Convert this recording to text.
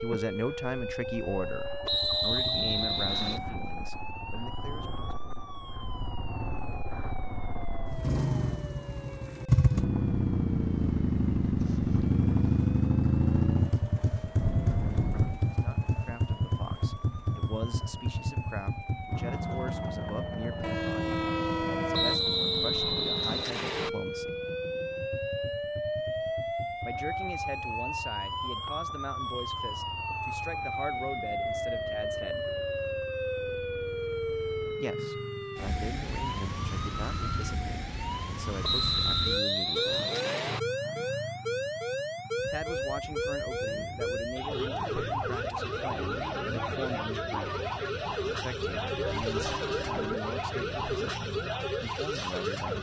He was at no time a tricky orator, nor did he aim at rousing the feelings, but in the clearest possible. It was not the craft of the fox. It was a species of craft which at its worst was above mere pedagogy, and at its best was unquestionably a high type of diplomacy. By jerking his head to one side, he had caused the mountain boy's fist to strike the hard roadbed instead of Tad's head. Yes, I made an arrangement which I did not anticipate, and so I posted after you immediately. Tad was watching for an opening that would enable him to put in practice a plan that had formed in his brain. Effective, and then set him in a more stable position, informed rather than